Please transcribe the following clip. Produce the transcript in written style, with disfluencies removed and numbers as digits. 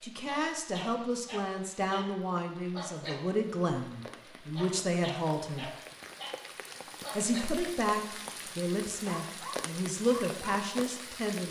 To cast a helpless glance down the windings of the wooded glen in which they had halted. As he put it back, their lips met, and his look of passionate tenderness